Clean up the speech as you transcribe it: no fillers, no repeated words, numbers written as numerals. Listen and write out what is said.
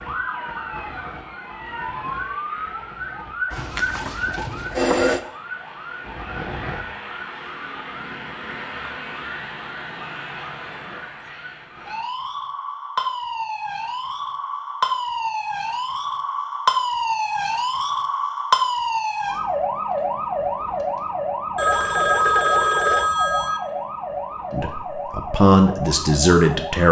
Upon this deserted terrace,